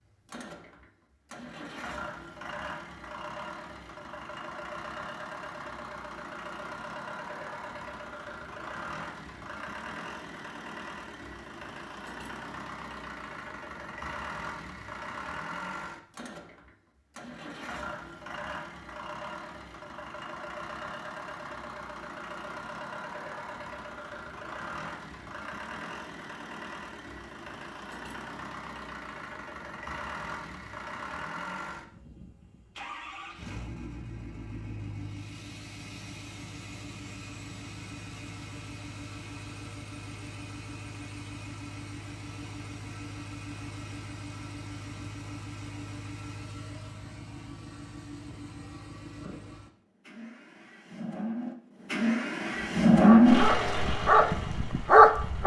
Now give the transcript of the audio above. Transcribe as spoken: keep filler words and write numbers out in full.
(no speech)